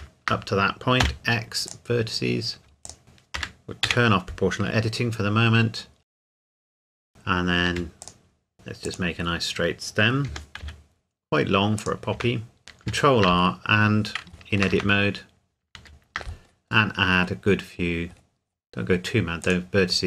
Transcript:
up to that point, X vertices. We'll turn off proportional editing for the moment, and then let's just make a nice straight stem, quite long for a poppy. Control R and in edit mode, and add a good few, don't go too mad though, vertices